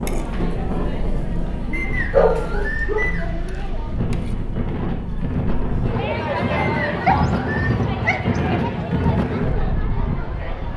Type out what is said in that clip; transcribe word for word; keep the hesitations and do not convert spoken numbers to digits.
(no speech)